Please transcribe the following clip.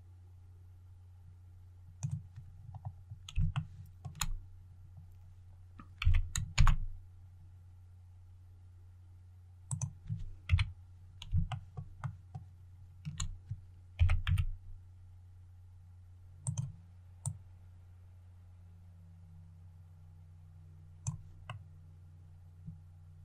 (no speech)